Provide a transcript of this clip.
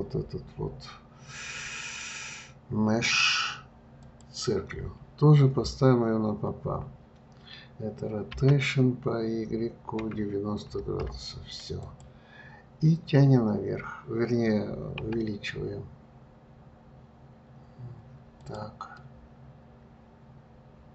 вот этот вот mesh церковью. Тоже поставим ее на попа. Это rotation по Y 90 градусов. Все. И тянем наверх. Вернее, увеличиваем. Так.